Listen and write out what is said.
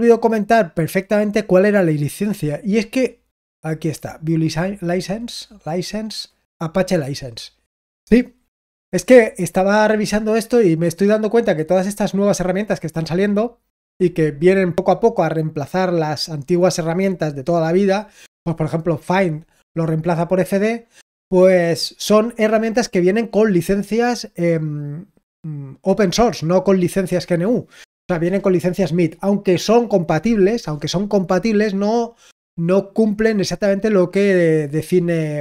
podido comentar perfectamente cuál era la licencia. Y es que aquí está, View License, Apache License. Sí, es que estaba revisando esto y me estoy dando cuenta que todas estas nuevas herramientas que están saliendo y que vienen poco a poco a reemplazar las antiguas herramientas de toda la vida, pues por ejemplo Find lo reemplaza por FD, pues son herramientas que vienen con licencias open source, no con licencias GNU. O sea, vienen con licencias MIT, aunque son compatibles, no cumplen exactamente lo que define